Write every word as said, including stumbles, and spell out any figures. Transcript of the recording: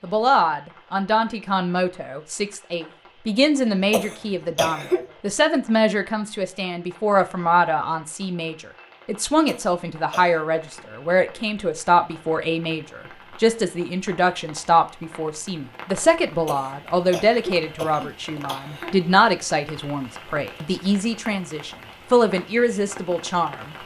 The ballade, Andante con moto, sixth eighth, begins in the major key of the dominant. The seventh measure comes to a stand before a fermata on C major. It swung itself into the higher register, where it came to a stop before A major, just as the introduction stopped before C major. The second ballade, although dedicated to Robert Schumann, did not excite his warmest praise. The easy transition, full of an irresistible charm,